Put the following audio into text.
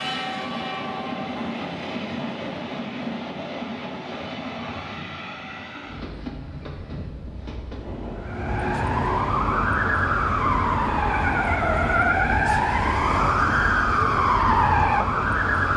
(no speech)